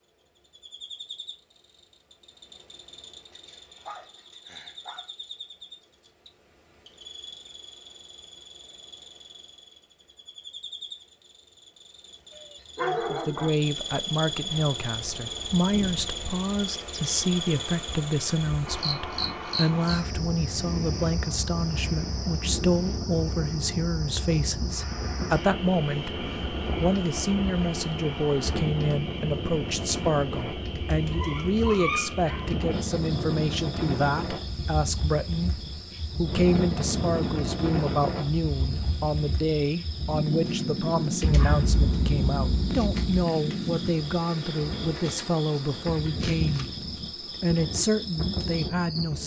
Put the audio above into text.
The grave at Market Milcaster. Myers paused to see the effect of this announcement, and laughed when he saw the blank astonishment which stole over his hearers' faces. At that moment, one of the senior messenger boys came in and approached Spargo. "And you really expect to get some information through that?" asked Breton, who came into Spargo's room about noon on the day on which the promising announcement came out. "I don't know what they've gone through with this fellow before we came, and it's certain they've had no